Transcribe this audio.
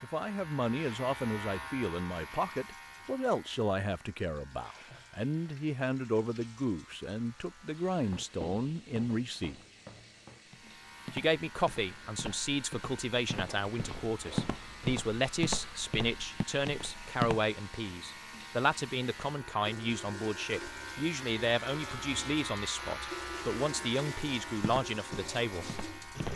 If I have money as often as I feel in my pocket, what else shall I have to care about? And he handed over the goose and took the grindstone in receipt. She gave me coffee and some seeds for cultivation at our winter quarters. These were lettuce, spinach, turnips, caraway and peas, the latter being the common kind used on board ship. Usually they have only produced leaves on this spot, but once the young peas grew large enough for the table,